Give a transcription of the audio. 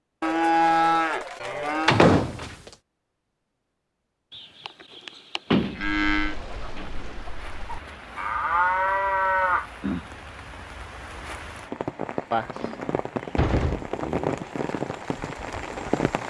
Pas.